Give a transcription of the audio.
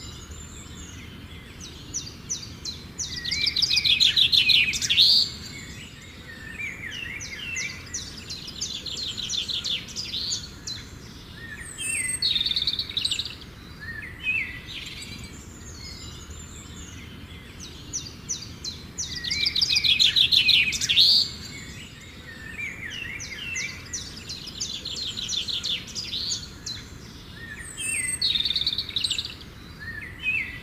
(no speech)